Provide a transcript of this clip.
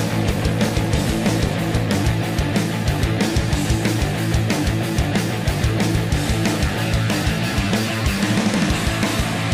(no speech)